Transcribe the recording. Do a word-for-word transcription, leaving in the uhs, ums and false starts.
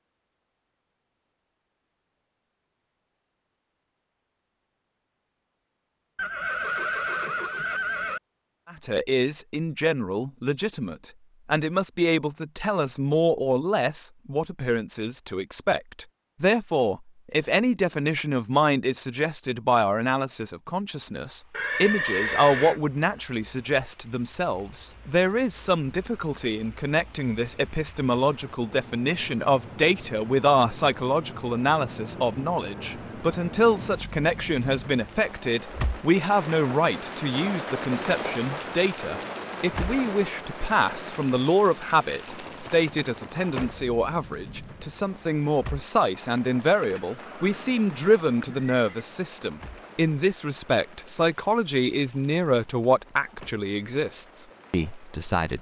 Matter is, in general, legitimate, and it must be able to tell us more or less what appearances to expect. Therefore, if any definition of mind is suggested by our analysis of consciousness, images are what would naturally suggest themselves. There is some difficulty in connecting this epistemological definition of data with our psychological analysis of knowledge, but until such connection has been effected, we have no right to use the conception data. If we wish to pass from the law of habit, stated as a tendency or average, to something more precise and invariable, we seem driven to the nervous system. In this respect, psychology is nearer to what actually exists. He decided